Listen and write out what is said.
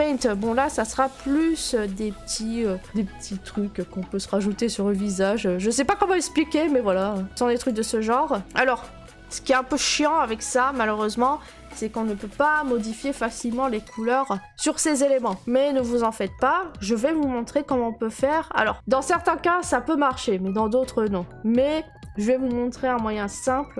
Bon là ça sera plus des petits trucs qu'on peut se rajouter sur le visage. Je sais pas comment expliquer mais voilà, ce sont des trucs de ce genre. Alors, ce qui est un peu chiant avec ça malheureusement, c'est qu'on ne peut pas modifier facilement les couleurs sur ces éléments. Mais ne vous en faites pas, je vais vous montrer comment on peut faire. Alors, dans certains cas ça peut marcher, mais dans d'autres non. Mais je vais vous montrer un moyen simple